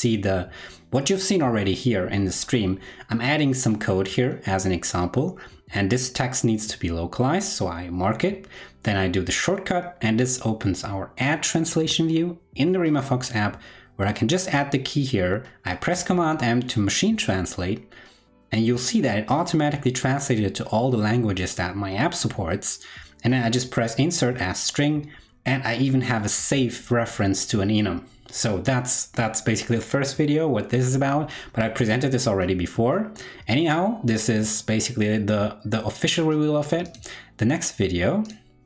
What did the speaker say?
see what you've seen already here in the stream. I'm adding some code here as an example, and this text needs to be localized, so I mark it. Then I do the shortcut, and this opens our Add Translation view in the RemaFox app, where I can just add the key here. I press Command M to machine translate, and you'll see that it automatically translated it to all the languages that my app supports. And then I just press Insert as String, and I even have a safe reference to an enum. So that's basically the first video, what this is about, but I presented this already before. Anyhow, this is basically the official reveal of it. The next video